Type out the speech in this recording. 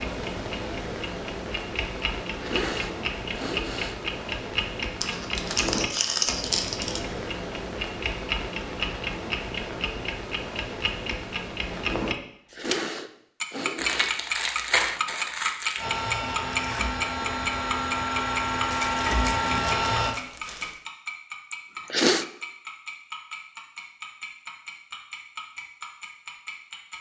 (no speech)